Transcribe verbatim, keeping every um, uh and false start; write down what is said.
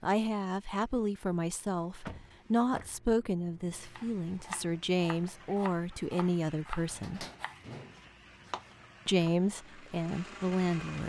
I have, happily for myself, not spoken of this feeling to Sir James or to any other person. James and the landlord.